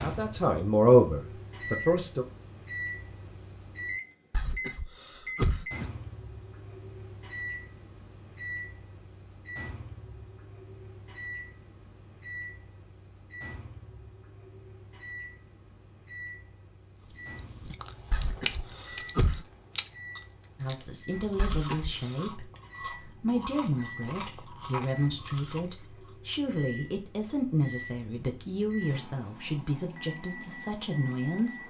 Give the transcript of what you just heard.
At that time, moreover, the first houses in the livable shape? My dear Margaret, he remonstrated, surely it isn't necessary that you yourself should be subjected to such annoyance.